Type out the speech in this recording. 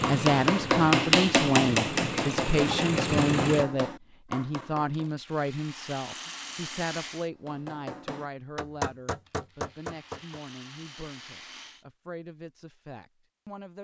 As Adam's confidence waned, his patience waned with it, and he thought he must write himself. He sat up late one night to write her a letter, but the next morning he burnt it, afraid of its effect. One of